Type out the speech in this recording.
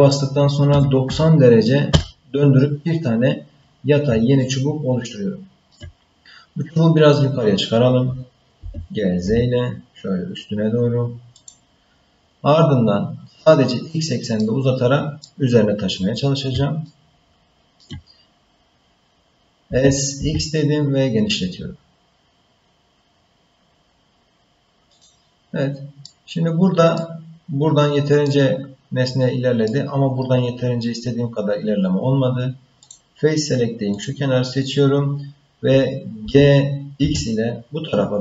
bastıktan sonra 90 derece döndürüp bir tane yatay yeni çubuk oluşturuyorum. Bu çubuğu biraz yukarıya çıkaralım. GZ ile şöyle üstüne doğru. Ardından sadece x ekseninde uzatarak üzerine taşımaya çalışacağım. SX dedim ve genişletiyorum. Evet. Şimdi buradan yeterince nesne ilerledi ama buradan yeterince istediğim kadar ilerleme olmadı. Face Select'teyim. Şu kenarı seçiyorum ve GX ile bu tarafa